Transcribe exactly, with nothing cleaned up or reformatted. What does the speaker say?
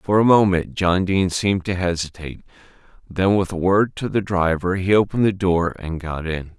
For a moment, John Dean seemed to hesitate. Then, with a word to the driver, he opened the door and got in.